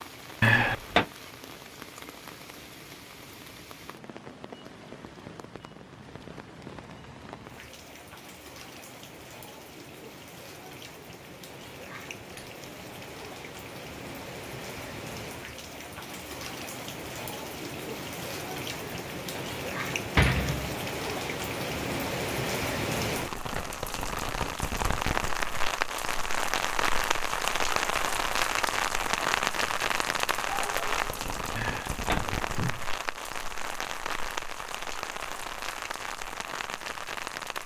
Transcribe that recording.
(no speech)